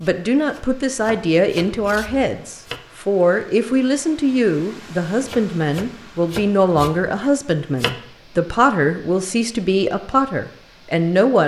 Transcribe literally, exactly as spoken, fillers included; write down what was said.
But do not put this idea into our heads, for if we listen to you, the husbandman will be no longer a husbandman. The potter will cease to be a potter, and no one